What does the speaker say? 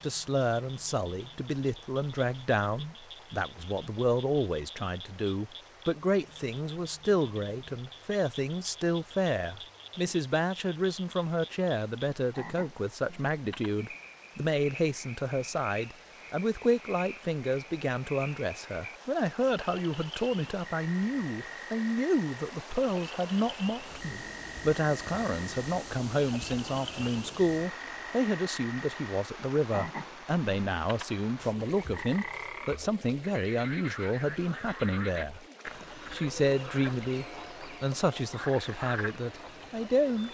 to slur and sully, to belittle and drag down. That was what the world always tried to do. But great things were still great, and fair things still fair. Mrs. Batch had risen from her chair the better to cope with such magnitude. The maid hastened to her side, and with quick, light fingers began to undress her. "When I heard how you had torn it up, I knew that the pearls had not mocked me." But as Clarence had not come home since afternoon school, they had assumed that he was at the river, and they now assumed from the look of him that something very unusual had been happening there. She said dreamily, and such is the force of habit, that "I don't